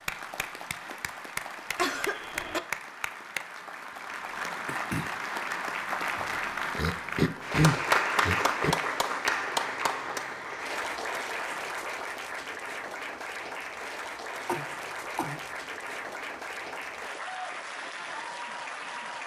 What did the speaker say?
(no speech)